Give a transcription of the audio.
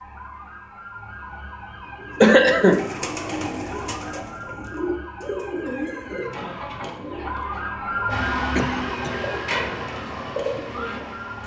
(no speech)